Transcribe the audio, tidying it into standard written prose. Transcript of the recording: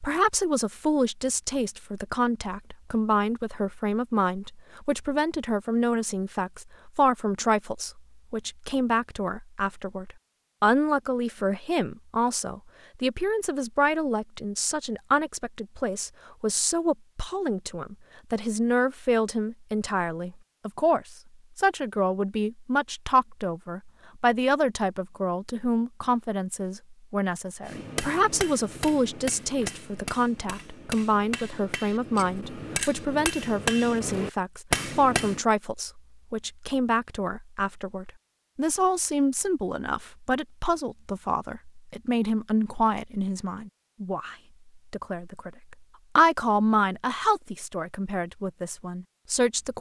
Perhaps it was a foolish distaste for the contact, combined with her frame of mind, which prevented her from noticing facts far from trifles, which came back to her afterward. Unluckily for him, also, the appearance of his bride-elect in such an unexpected place was so appalling to him that his nerve failed him entirely. Of course, such a girl would be much talked over by the other type of girl to whom confidences were necessary. Perhaps it was a foolish distaste for the contact, combined with her frame of mind, which prevented her from noticing facts far from trifles, which came back to her afterward. This all seemed simple enough, but it puzzled the father. It made him unquiet in his mind. "Why," declared the critic, "I call mine a healthy story compared with this one. Search the